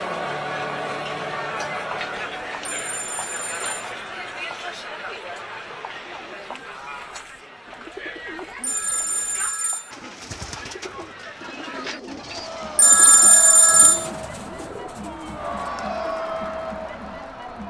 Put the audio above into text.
(no speech)